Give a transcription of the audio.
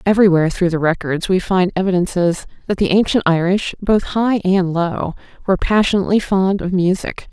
Everywhere through the records, we find evidences that the ancient Irish, both high and low, were passionately fond of music.